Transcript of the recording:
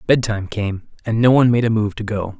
Bedtime came, and no one made a move to go.